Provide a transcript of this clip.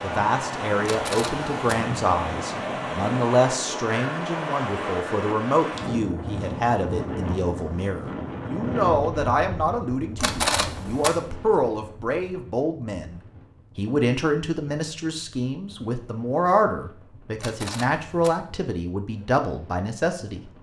The vast area opened to Graham's eyes, nonetheless strange and wonderful for the remote view he had had of it in the oval mirror. You know that I am not alluding to you. You are the pearl of brave, bold men. He would enter into the minister's schemes with the more ardor, because his natural activity would be doubled by necessity.